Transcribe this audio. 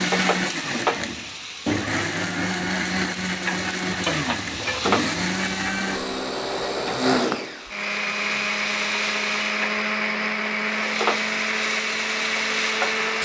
(no speech)